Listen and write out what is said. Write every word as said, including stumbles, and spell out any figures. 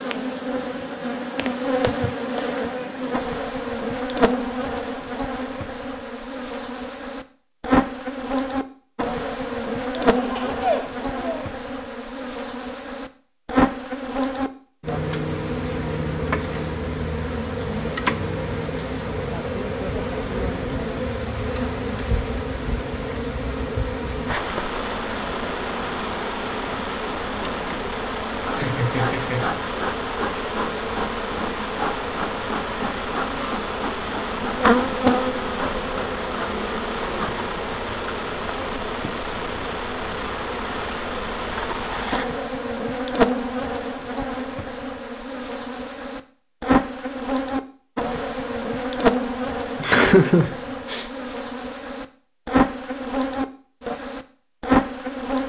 (no speech)